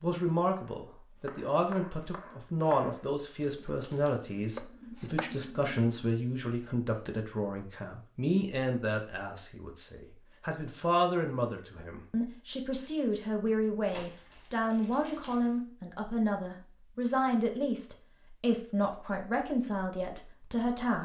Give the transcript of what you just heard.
It was remarkable that the argument partook of none of those fierce personalities with which discussions were usually conducted at Roaring Camp. "Me and that ass," he would say, "has been father and mother to him." She pursued her weary way, down one column and up another, resigned at least, if not quite reconciled yet, to her task.